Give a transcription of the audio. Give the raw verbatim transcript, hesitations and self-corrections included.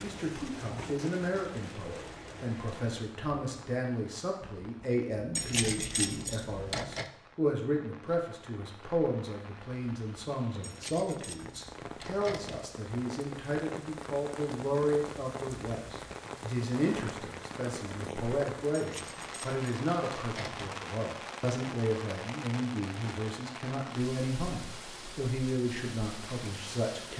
Mister Peacock is an American poet, and Professor Thomas Danley Suppley, A M, P H D, F R S, who has written a preface to his Poems of the Plains and Songs of the Solitudes, tells us that he is entitled to be called the Laureate of the West. It is an interesting specimen of poetic writing, but it is not a perfect work of art. Pleasant way of writing, and indeed his verses cannot do any harm, though he really should not publish such